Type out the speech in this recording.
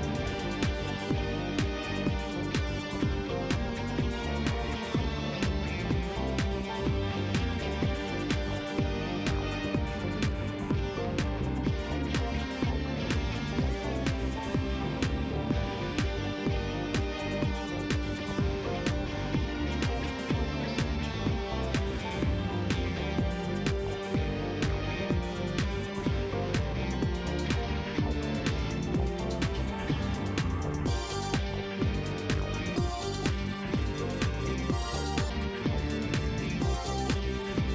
(no speech)